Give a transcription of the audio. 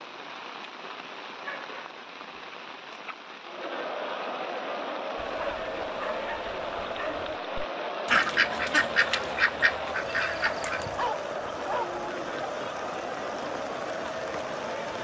(no speech)